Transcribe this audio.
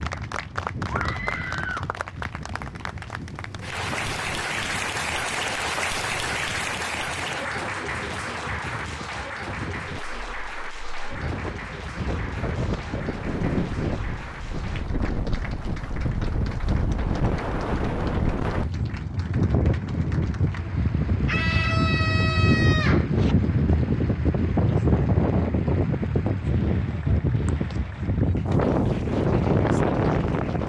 (no speech)